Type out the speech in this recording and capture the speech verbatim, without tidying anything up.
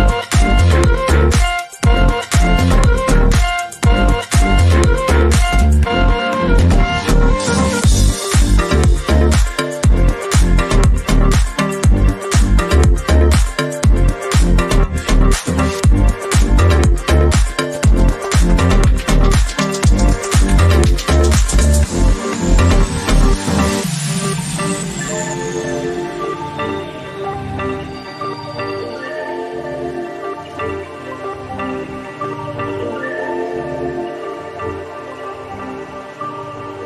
(no speech)